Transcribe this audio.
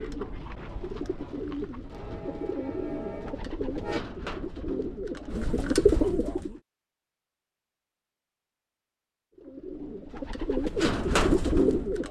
(no speech)